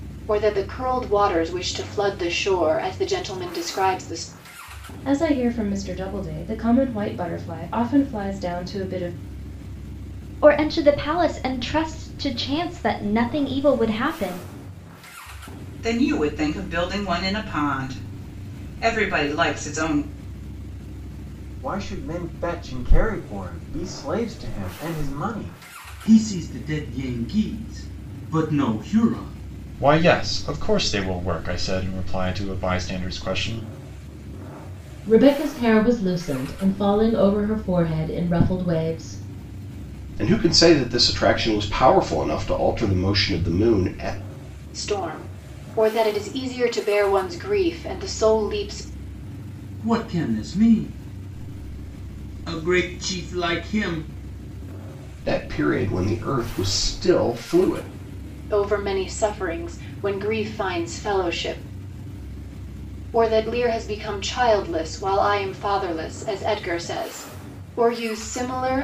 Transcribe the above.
or that the curled waters wish to flood the shore, as the gentleman describes this. As I hear from Mr. Doubleday, the common white butterfly often flies down to a bit of... or enter the palace and trust to chance that nothing evil would happen. Then you would think of building one in a pond. Everybody likes its own. Why should men fetch and carry for him, be slaves to him and his money? He sees the dead Yankees, but no Huron. Why, yes, of course they will work, I said in reply to a bystander's question. Rebecca's hair was loosened and falling over her forehead in ruffled waves. And who could say that this attraction was powerful enough to alter the motion of the moon at storm, or that it is easier to bear one's grief and the soul leaps... What can this mean? A great chief like him. That period when the earth was still fluid. Over many sufferings, when grief finds fellowship. Or that Lear has become childless while I am fatherless, as Edgar says. Or use similar